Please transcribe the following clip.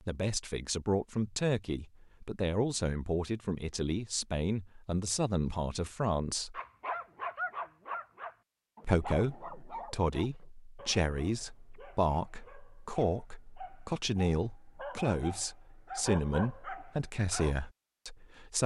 The best figs are brought from Turkey, but they are also imported from Italy, Spain, and the southern part of France. Cocoa, toddy, cherries, bark, cork, cochineal, cloves, cinnamon, and cassia.